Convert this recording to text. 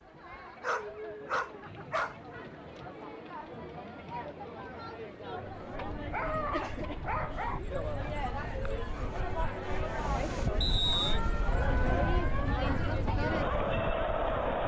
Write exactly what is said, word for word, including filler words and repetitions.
(no speech)